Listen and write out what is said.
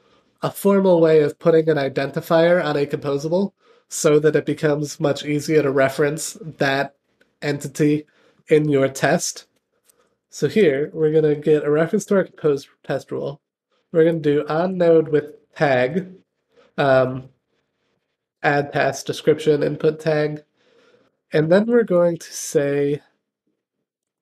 a formal way of putting an identifier on a composable so that it becomes much easier to reference that entity in your test. So here, we're going to get a reference to our compose test rule. We're going to do onNode with tag, add task description input tag, and then we're going to say